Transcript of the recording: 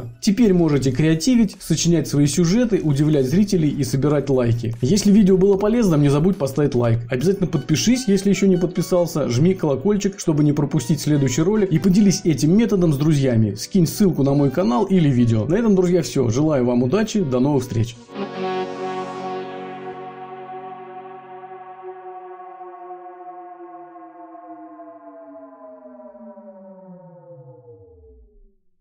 Теперь можете креативить, сочинять свои сюжеты, удивлять зрителей и собирать лайки. Если видео было полезным, не забудь поставить лайк. Обязательно подпишись, если еще не подписался, жми колокольчик, чтобы не пропустить следующий ролик, и поделись этим методом с друзьями. Скинь ссылку на мой канал или видео. На этом, друзья, все. Желаю вам удачи, до новых встреч.